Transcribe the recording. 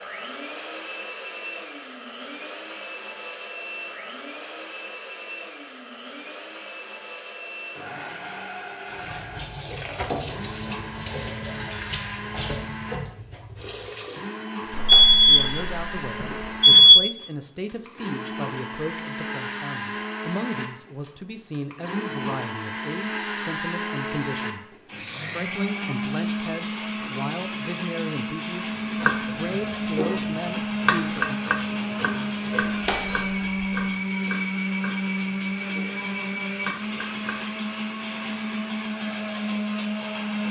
You are no doubt aware, was placed in a state of siege by the approach of the French army. Among these was to be seen every variety of age, sentiment, and condition. Striplings and blenched heads, wild, visionary enthusiasts, brave, heroic men who,